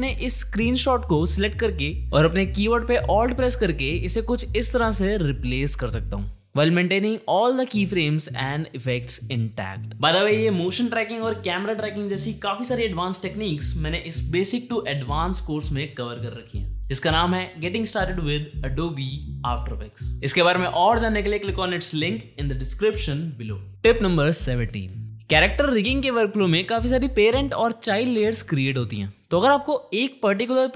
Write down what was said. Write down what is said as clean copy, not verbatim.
इस स्क्रीनशॉट को सिलेक्ट करके और अपने कीवर्ड पे ऑल्ट प्रेस करके इसे कुछ इस तरह से रिप्लेस कर सकता हूँ while maintaining all the keyframes and effects intact. By the way, ये मोशन ट्रैकिंग और कैमरा ट्रैकिंग जैसी काफी सारी एडवांस टेक्निक्स मैंने इस बेसिक टू एडवांस कोर्स में कवर कर रखी हैं, जिसका नाम है getting started with Adobe after effects. इसके बारे में और जानने के लिए click on it's link in the description below. Tip number 17, character rigging के वर्कफ्लो में काफी सारी पेरेंट और चाइल्ड लेयर्स क्रिएट होती हैं। तो अगर आपको एक पर्टिकुलर